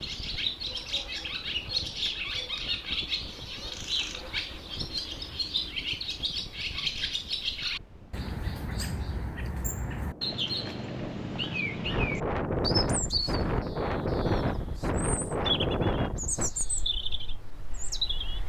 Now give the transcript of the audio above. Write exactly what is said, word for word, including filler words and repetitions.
(no speech)